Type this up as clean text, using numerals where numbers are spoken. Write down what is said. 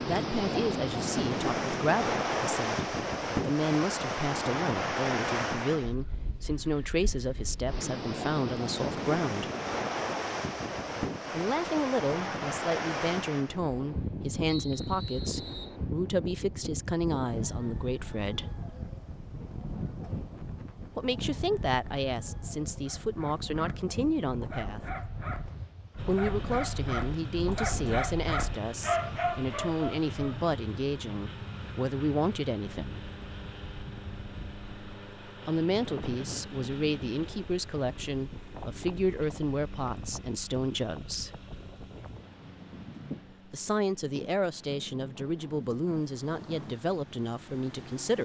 That path is, as you see, topped with gravel, he said. The man must have passed along, going into the pavilion, since no traces of his steps have been found on the soft ground. And laughing a little, in a slightly bantering tone, his hands in his pockets, Rouletabille fixed his cunning eyes on the great Fred. What makes you think that? I asked, since these footmarks are not continued on the path. When we were close to him, he deigned to see us and asked us, in a tone anything but engaging, whether we wanted anything. On the mantelpiece was arrayed the innkeeper's collection of figured earthenware pots and stone jugs. The science of the aerostation of dirigible balloons is not yet developed enough for me to consider